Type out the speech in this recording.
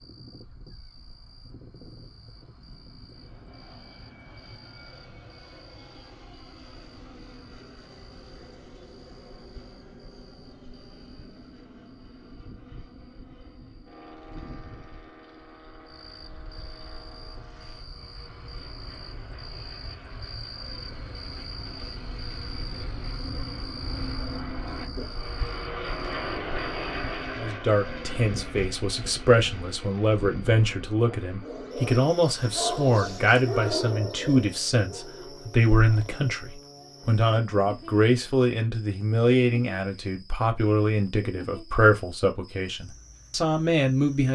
Dark, tense face was expressionless when Leverett ventured to look at him. He could almost have sworn, guided by some intuitive sense, that they were in the country. Quintana dropped gracefully into the humiliating attitude popularly indicative of prayerful supplication. I saw a man move behind